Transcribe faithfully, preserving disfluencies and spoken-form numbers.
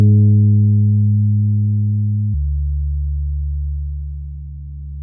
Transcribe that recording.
(no speech)